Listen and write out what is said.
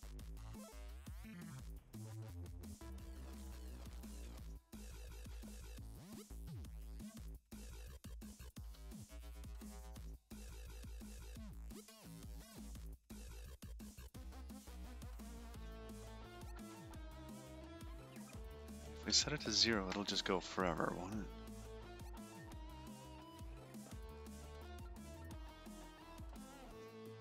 If we set it to 0, it'll just go forever, won't it?